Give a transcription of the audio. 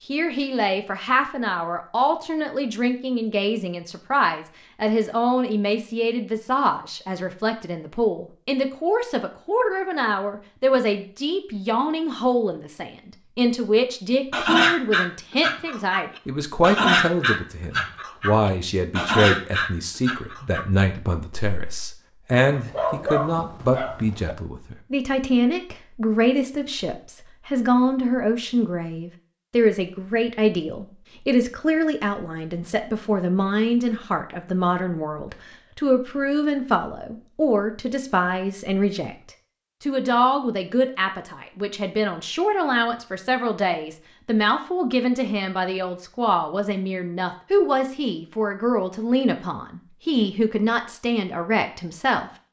Here he lay for half an hour, alternately drinking and gazing in surprise at his own emaciated visage, as reflected in the pool. In the course of a quarter of an hour there was a deep yawning hole in the sand, into which Dick peered with intense anxiety. It was quite intelligible to him why she had betrayed Ethne's secret that night upon the terrace, and he could not but be gentle with her. The Titanic, greatest of ships, has gone to her ocean grave. There is a great ideal. It is clearly outlined and set before the mind and heart of the modern world, to approve and follow, or to despise and reject. To a dog with a good appetite, which had been on short allowance for several days, the mouthful given to him by the old squaw was a mere nothing. Who was he for a girl to lean upon? He who could not stand erect himself.